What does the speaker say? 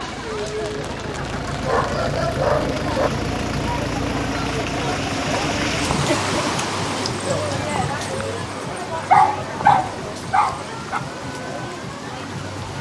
(no speech)